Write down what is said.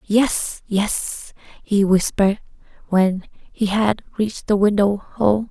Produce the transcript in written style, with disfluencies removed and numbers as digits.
"Yes, yes," he whispered when he had reached the window hole.